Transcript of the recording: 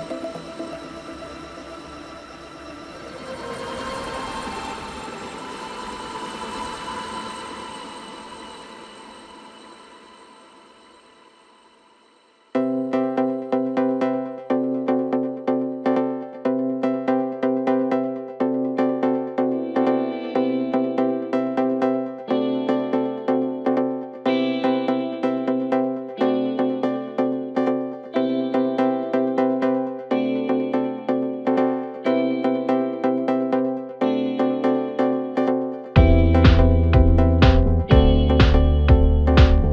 (no speech)